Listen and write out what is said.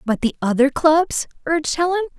But the other clubs, urged Helen,